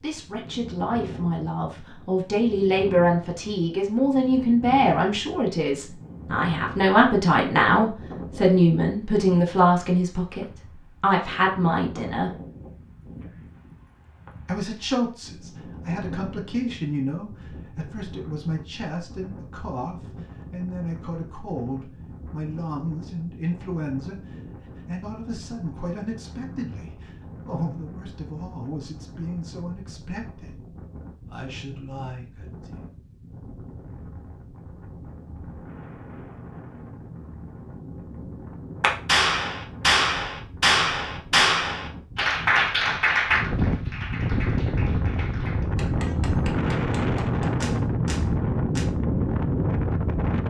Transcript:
This wretched life, my love, of daily labour and fatigue is more than you can bear, I'm sure it is. I have no appetite now, said Newman, putting the flask in his pocket. I've had my dinner. I was at Schultz's. I had a complication, you know. At first it was my chest and a cough, and then I caught a cold, my lungs and influenza, and all of a sudden, quite unexpectedly. Oh, the worst of all was its being so unexpected. I should like it.